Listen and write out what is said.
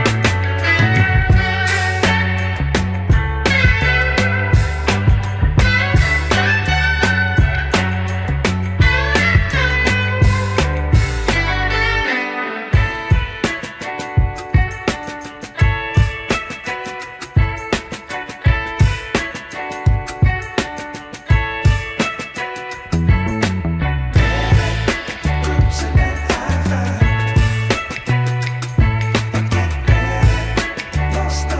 (no speech)